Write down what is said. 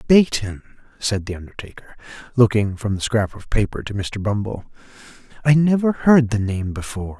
"Bayton," said the undertaker, looking from the scrap of paper to Mr. Bumble. "I never heard the name before.